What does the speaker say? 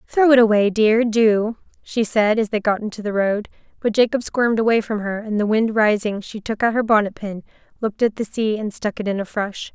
"Throw it away, dear, do," she said as they got into the road. But Jacob squirmed away from her, and the wind rising, she took out her bonnet pin, looked at the sea, and stuck it in afresh.